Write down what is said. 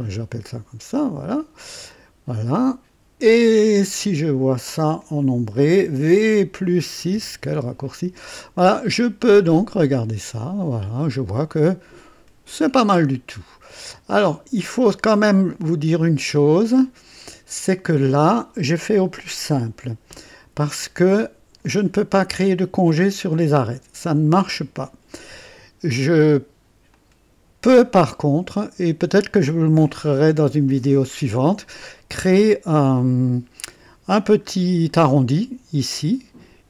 j'appelle ça comme ça, voilà. Voilà. Et si je vois ça en nombré, V plus 6, quel raccourci. Voilà, je peux donc regarder ça, voilà, je vois que c'est pas mal du tout. Alors, il faut quand même vous dire une chose, c'est que là, j'ai fait au plus simple, parce que je ne peux pas créer de congé sur les arêtes, ça ne marche pas. Je peux par contre, et peut-être que je vous le montrerai dans une vidéo suivante, créer un petit arrondi ici,